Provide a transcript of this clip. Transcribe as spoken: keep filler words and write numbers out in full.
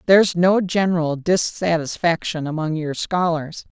There's no general dissatisfaction among your scholars.